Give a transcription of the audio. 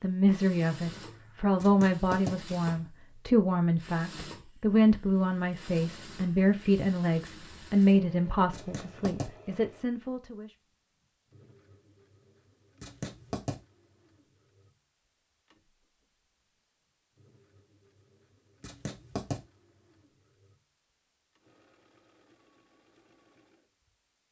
The misery of it! For although my body was warm, too warm in fact, the wind blew on my face and bare feet and legs and made it impossible to sleep. Is it sinful to wish?